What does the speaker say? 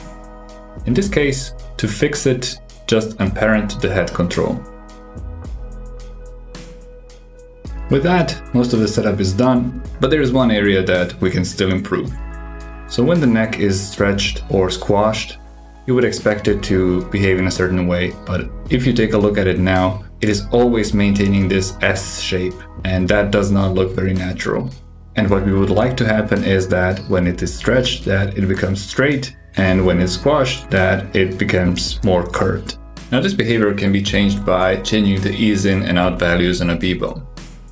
In this case, to fix it, just unparent the head control. With that, most of the setup is done, but there is one area that we can still improve. So when the neck is stretched or squashed, you would expect it to behave in a certain way, but if you take a look at it now, it is always maintaining this S shape, and that does not look very natural. And what we would like to happen is that when it is stretched, that it becomes straight, and when it's squashed, that it becomes more curved. Now this behavior can be changed by changing the ease in and out values on a V-bone.